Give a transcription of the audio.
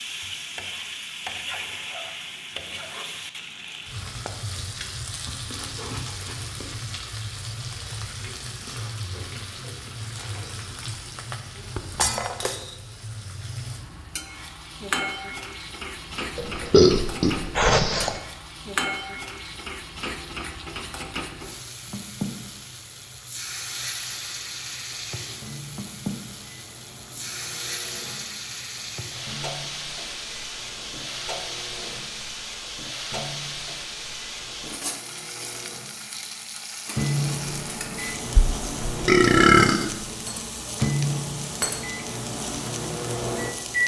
(no speech)